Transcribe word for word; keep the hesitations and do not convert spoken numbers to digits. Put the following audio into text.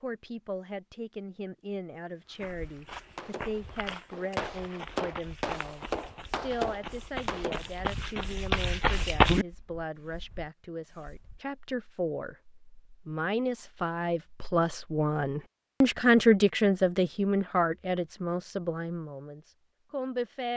poor people had taken him in out of charity, but they had bread only for themselves. Still, at this idea, that of choosing a man for death, his blood rushed back to his heart. Chapter four. Minus five plus one. Contradictions of the human heart at its most sublime moments. Combeferre